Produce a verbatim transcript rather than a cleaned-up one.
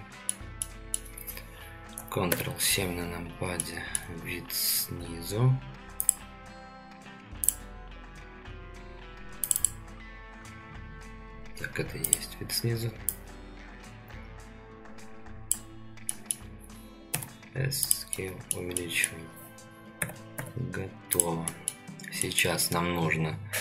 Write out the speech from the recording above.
контрол семь на нампаде, вид снизу. Так, это и есть вид снизу. Scale увеличиваем. Готово. Сейчас нам нужно